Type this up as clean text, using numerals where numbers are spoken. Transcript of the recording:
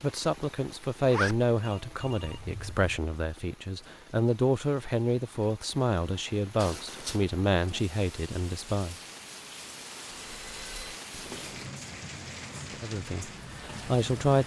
But supplicants for favour know how to accommodate the expression of their features, and the daughter of Henry IV smiled as she advanced to meet a man she hated and despised. Everything. I shall try